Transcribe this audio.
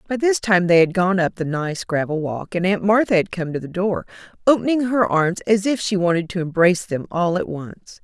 By this time they had gone up the nice gravel walk, and Aunt Martha had come to the door, opening her arms as if she wanted to embrace them all at once.